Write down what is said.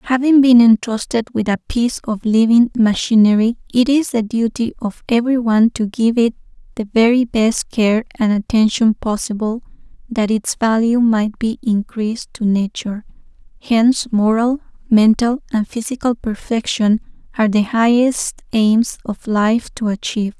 Having been entrusted with a piece of living machinery, it is the duty of everyone to give it the very best care and attention possible, that its value might be increased to nature. Hence, moral, mental, and physical perfection are the highest aims of life to achieve.